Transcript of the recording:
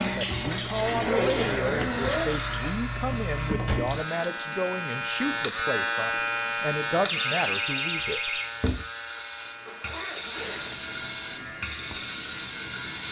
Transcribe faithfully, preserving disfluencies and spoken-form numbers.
that we call on the radio, in which case we come in with the automatics going and shoot the place up, and it doesn't matter who we hit.